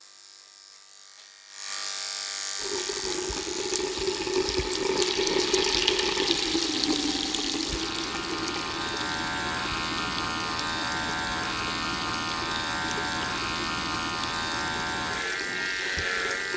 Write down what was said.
(no speech)